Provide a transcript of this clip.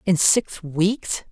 In 6 weeks?